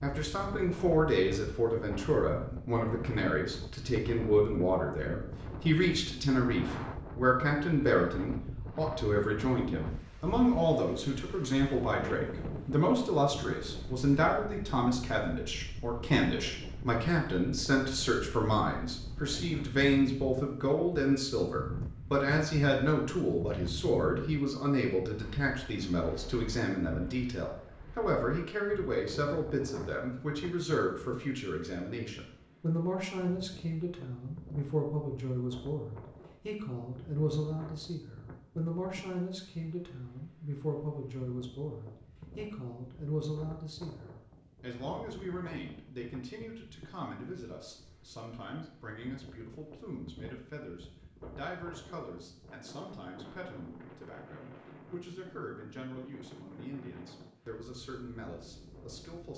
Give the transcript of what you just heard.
After stopping 4 days at Fuerteventura, one of the Canaries, to take in wood and water there, he reached Tenerife, where Captain Berreton ought to have rejoined him. Among all those who took example by Drake, the most illustrious was undoubtedly Thomas Cavendish, or Candish. My captain, sent to search for mines, perceived veins both of gold and silver, but as he had no tool but his sword, he was unable to detach these metals to examine them in detail. However, he carried away several bits of them, which he reserved for future examination. When the Marchioness came to town, before Popenjoy was born, he called and was allowed to see her. When the Marchioness came to town, before Popenjoy was born, he called and was allowed to see her. As long as we remained, they continued to come and visit us, sometimes bringing us beautiful plumes made of feathers of divers colors, and sometimes petum tobacco, which is a herb in general use among the Indians. There was a certain Melis, a skillful